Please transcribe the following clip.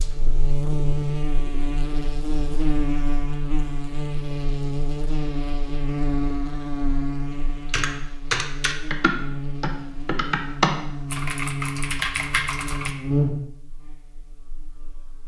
(no speech)